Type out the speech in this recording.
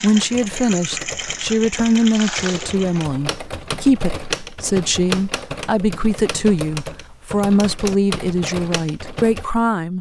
When she had finished, she returned the miniature to Emily. "Keep it," said she. "I bequeath it to you, for I must believe it is your right. Great crime